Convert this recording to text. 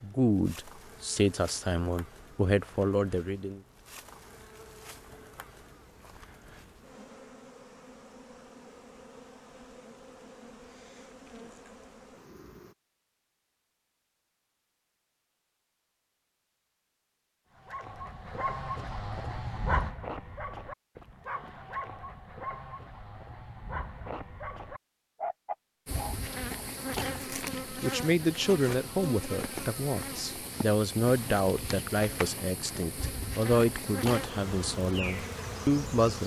Good, said as Simon, who had followed the reading. Which made the children at home with her at once. There was no doubt that life was extinct, although it could not have been so long. 2 Muslims